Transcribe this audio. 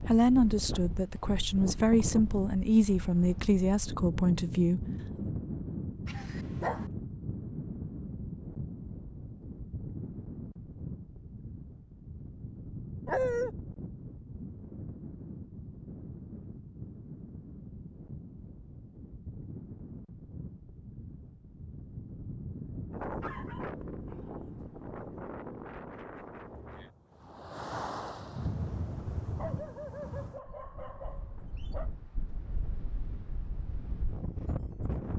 Hélène understood that the question was very simple and easy from the ecclesiastical point of view.